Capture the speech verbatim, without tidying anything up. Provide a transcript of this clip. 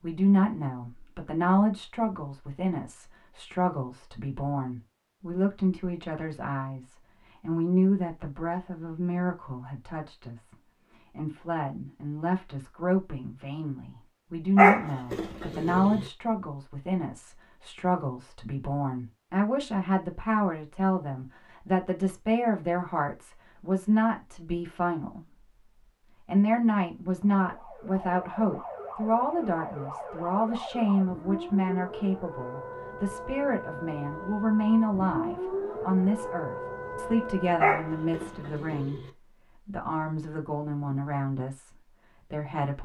We do not know, but the knowledge struggles within us, struggles to be born. We looked into each other's eyes, and we knew that the breath of a miracle had touched us, and fled, and left us groping vainly. We do not know, but the knowledge struggles within us, struggles to be born. I wish I had the power to tell them that the despair of their hearts was not to be final, and their night was not without hope. Through all the darkness, through all the shame of which men are capable, the spirit of man will remain alive on this earth, sleep together in the midst of the ring, the arms of the Golden One around us, their head upon